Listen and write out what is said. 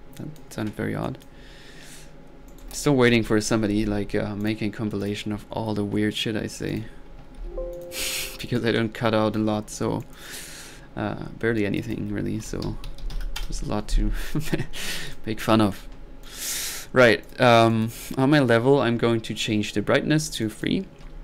That sounded very odd. Still waiting for somebody like making a compilation of all the weird shit I say. Because I don't cut out a lot, so barely anything really, so there's a lot to make fun of. Right, on my level I'm going to change the brightness to 3.